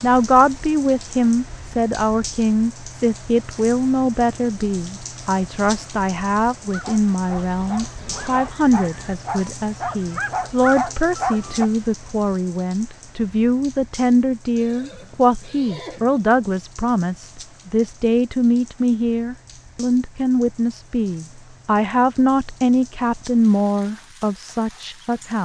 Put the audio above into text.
"Now God be with him," said our king, "sith it will no better be. I trust I have within my realm 500 as good as he." Lord Percy to the quarry went, to view the tender deer. Quoth he, "Earl Douglas promised this day to meet me here. England can witness be. I have not any captain more of such account."